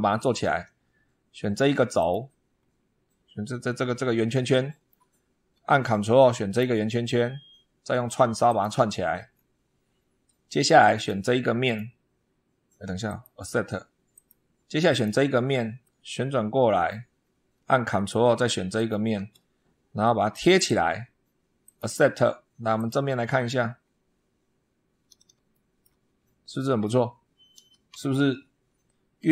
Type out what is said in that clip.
把它做起来，选这一个轴，选这个圆圈圈，按 Ctrl 选这个圆圈圈，再用串烧把它串起来。接下来选这一个面，等一下 Accept， 接下来选这一个面，旋转过来，按 Ctrl 再选这一个面，然后把它贴起来 Accept。 那我们正面来看一下，是不是很不错？是不是